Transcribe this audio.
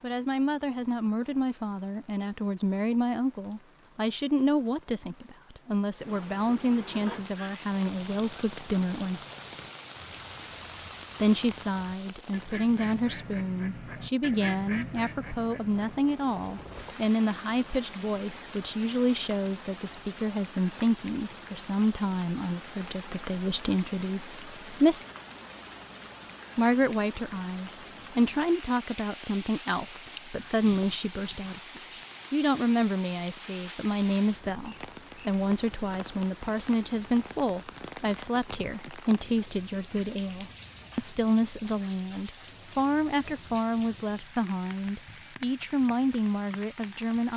But as my mother has not murdered my father and afterwards married my uncle, I shouldn't know what to think about, unless it were balancing the chances of our having a well-cooked dinner at one. Then she sighed, and putting down her spoon, she began, apropos of nothing at all, and in the high-pitched voice which usually shows that the speaker has been thinking for some time on the subject that they wish to introduce. Margaret wiped her eyes, and tried to talk about something else, but suddenly she burst out. "You don't remember me, I see, but my name is Bell, and once or twice when the parsonage has been full, I've slept here, and tasted your good ale. The stillness of the land, farm after farm was left behind, each reminding Margaret of German